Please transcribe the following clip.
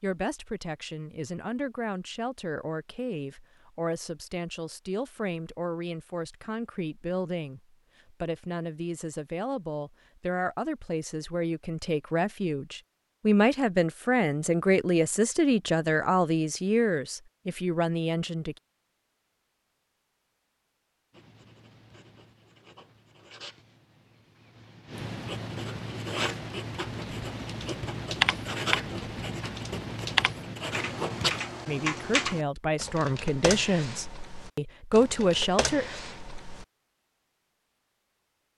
Your best protection is an underground shelter or cave, or a substantial steel-framed or reinforced concrete building. But if none of these is available, there are other places where you can take refuge. We might have been friends and greatly assisted each other all these years. If you run the engine to may be curtailed by storm conditions. Go to a shelter.